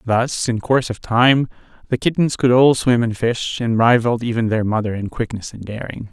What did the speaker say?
Thus, in course of time, the kittens could all swim and fish and rivaled even their mother in quickness and daring.